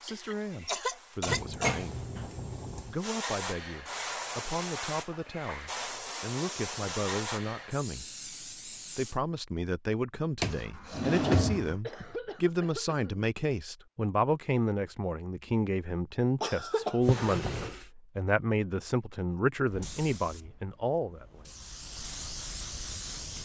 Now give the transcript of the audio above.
Sister Anne, for that was her name, go up, I beg you, upon the top of the tower, and look if my brothers are not coming. They promised me that they would come today, and if you see them, give them a sign to make haste." When Babo came the next morning, the king gave him 10 chests full of money, and that made the simpleton richer than anybody in all that land.